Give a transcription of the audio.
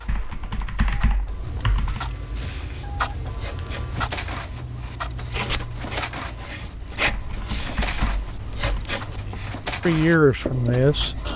3 years from this.